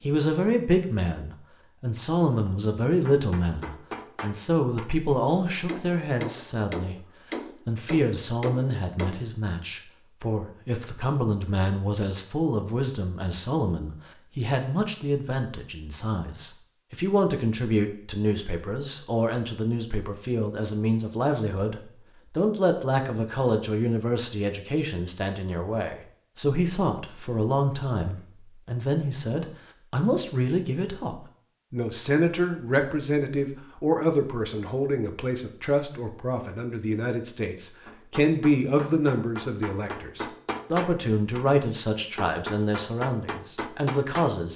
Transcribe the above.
He was a very big man, and Solomon was a very little man, and so the people all shook their heads sadly, and feared Solomon had met his match, for if the Cumberland man was as full of wisdom as Solomon, he had much the advantage in size. If you want to contribute to newspapers, or enter the newspaper field as a means of livelihood, don't let lack of a college or university education stand in your way. So he thought for a long time, and then he said, "I must really give it up." No senator, representative, or other person holding a place of trust or profit under the United States can be of the numbers of the electors. Opportune to write of such tribes and their surroundings, and the causes